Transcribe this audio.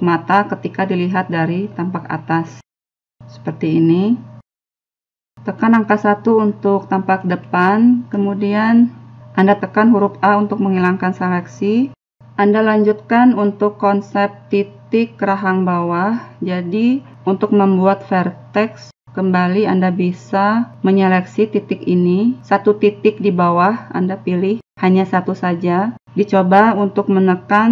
mata ketika dilihat dari tampak atas. Seperti ini. Tekan angka 1 untuk tampak depan, kemudian Anda tekan huruf A untuk menghilangkan seleksi. Anda lanjutkan untuk konsep titik rahang bawah. Jadi, untuk membuat vertex, kembali Anda bisa menyeleksi titik ini. Satu titik di bawah, Anda pilih hanya satu saja. Dicoba untuk menekan